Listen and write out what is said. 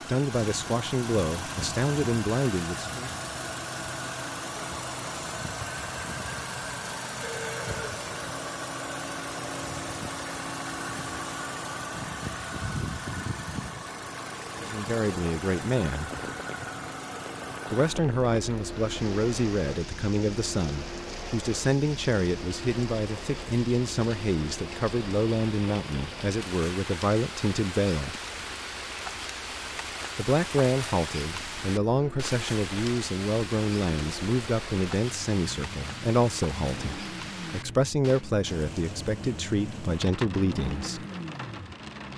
Stunned by the squashing blow, astounded and blinded with invariably a great man. The western horizon was blushing rosy red at the coming of the sun, whose descending chariot was hidden by the thick Indian summer haze that covered lowland and mountain, as it were, with a violet-tinted veil. The black ram halted, and the long procession of ewes and well-grown lambs moved up in a dense semicircle, and also halted, expressing their pleasure at the expected treat by gentle bleatings.